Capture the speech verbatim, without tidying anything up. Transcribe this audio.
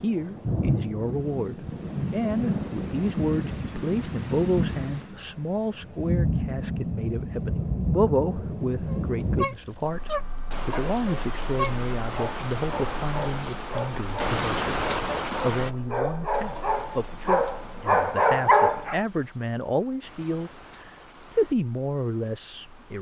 Here is your reward." And with these words he placed in Bobo's hand a small square casket made of ebony. Bobo, with great goodness of heart, took along this extraordinary object in the hope of finding its hungry possessor of only one half of the truth, and of the half that the average man always feels to be more or less irrelevant.